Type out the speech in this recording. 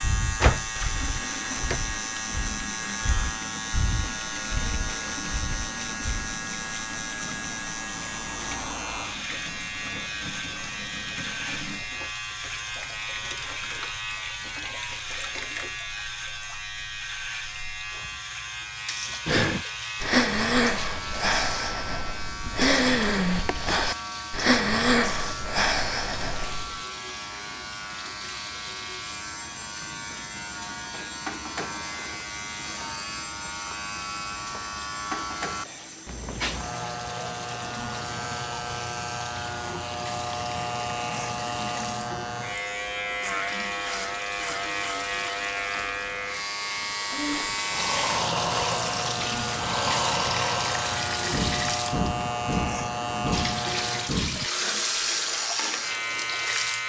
(no speech)